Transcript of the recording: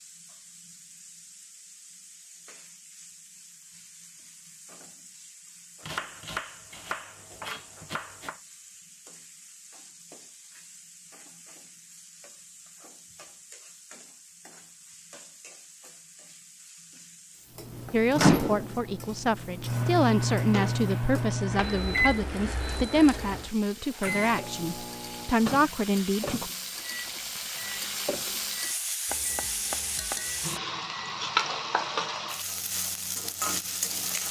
Imperial support for equal suffrage. Still uncertain as to the purposes of the Republicans, the Democrats moved to further action. Times awkward indeed to